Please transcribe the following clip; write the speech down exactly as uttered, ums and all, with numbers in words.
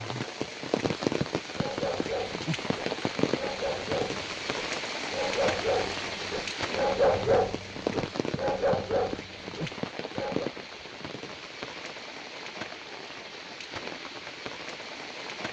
(no speech)